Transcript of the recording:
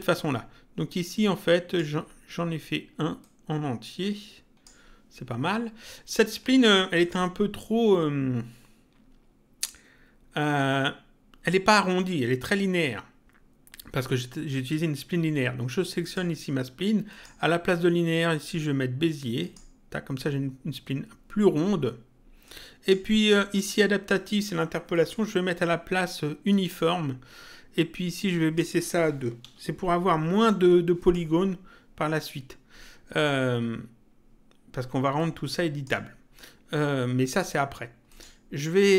façon-là. Donc ici, en fait, j'en ai fait un en entier. C'est pas mal. Cette spline, elle est un peu trop... elle n'est pas arrondie, elle est très linéaire. Parce que j'ai utilisé une spline linéaire. Donc je sélectionne ici ma spline. À la place de linéaire, ici, je vais mettre Bézier. Tac, comme ça, j'ai une spline plus ronde. Et puis ici, adaptatif, c'est l'interpolation. Je vais mettre à la place uniforme. Et puis ici, je vais baisser ça à 2. C'est pour avoir moins de polygones par la suite. Parce qu'on va rendre tout ça éditable. Mais ça, c'est après. Je vais